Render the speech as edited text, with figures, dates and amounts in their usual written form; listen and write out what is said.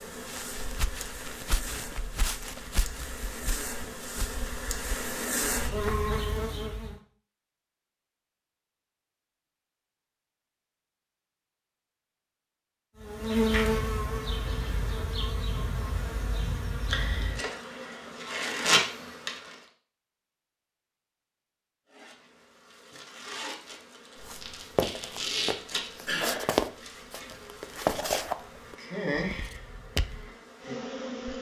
Okay.